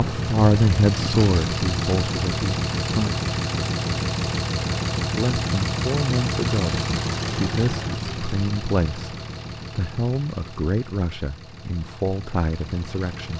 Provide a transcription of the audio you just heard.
Far the head soared through Bolsheviki society. Less than 4 months ago, to this supreme place, the helm of Great Russia in full tide of insurrection.